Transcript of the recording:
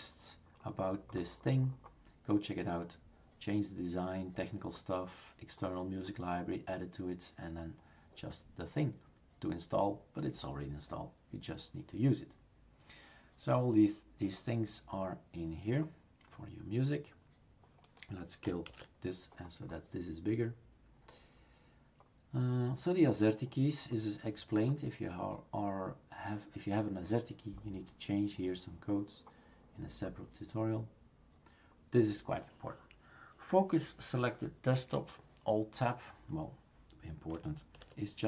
about this thing. Go check it out. Change the design, technical stuff, external music library, add it to it, and then just the thing to install, but it's already installed. You just need to use it. So all these things are in here for your music. Let's kill this so that this is bigger. So the AZERTY keys is explained. If you have an AZERTY key, you need to change here some codes in a separate tutorial. This is quite important. Focus selected desktop, Alt tab. Well, important is just